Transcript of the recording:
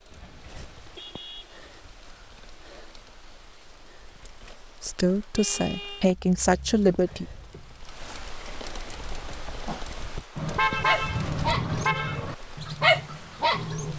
Still to say, taking such a liberty.